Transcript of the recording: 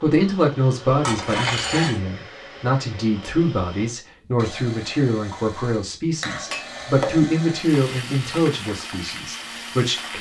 For the intellect knows bodies by understanding them, not indeed through bodies, nor through material and corporeal species, but through immaterial and intelligible species, which